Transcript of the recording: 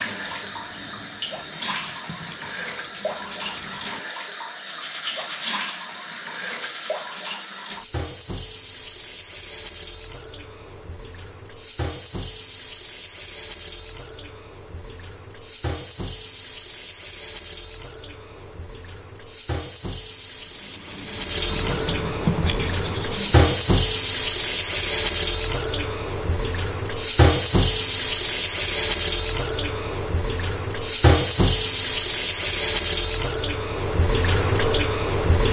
(no speech)